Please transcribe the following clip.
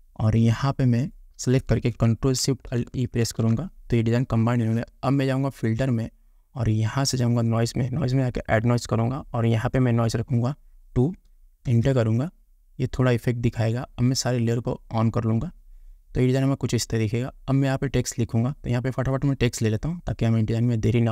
और यहाँ पे मैं सेलेक्ट करके Ctrl+Shift+E प्रेस करूँगा तो ये डिज़ाइन कंबाइंड होंगे। अब मैं जाऊँगा फिल्टर में और यहाँ से जाऊँगा नॉइज़ में आके ऐड नॉइज़ करूँगा और यहाँ पे मैं नॉइज़ रखूँगा 2, इंटर करूँगा, ये थोड़ा इफेक्ट दिखाएगा। अब मैं सारे लेयर को ऑन कर लूँगा तो ये डिज़ाइन में कुछ इस तरह दिखेगा। अब मैं यहाँ पे टेक्स्ट लिखूँगा तो यहाँ पे फटाफट मैं टेक्स्ट ले लेता हूँ ताकि हमें डिज़ाइन में देरी ना